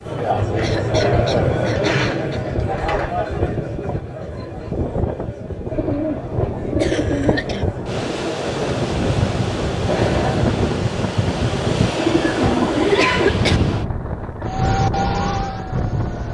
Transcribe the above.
(no speech)